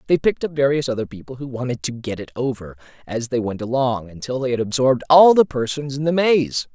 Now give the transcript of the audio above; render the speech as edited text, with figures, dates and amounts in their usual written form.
They picked up various other people who wanted to get it over as they went along until they had absorbed all the persons in the maze.